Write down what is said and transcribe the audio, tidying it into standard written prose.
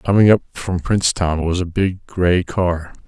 Coming up from Princetown was a big gray car.